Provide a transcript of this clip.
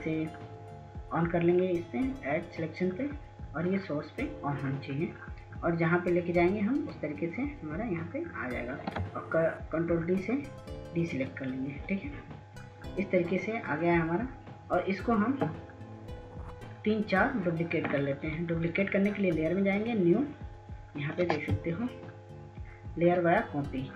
से ऑन कर लेंगे इस पर ऐड सिलेक्शन पे, और ये सोर्स पे ऑन होनी चाहिए, और जहाँ पे लेके जाएंगे हम उस तरीके से हमारा यहाँ पे आ जाएगा, और कंट्रोल डी से डीसिलेक्ट कर लेंगे। ठीक है, इस तरीके से आ गया है हमारा। और इसको हम 3-4 डुप्लीकेट कर लेते हैं। डुप्लीकेट करने के लिए लेयर में जाएंगे, न्यू, यहाँ पे देख सकते हो लेयर वाया कॉपी,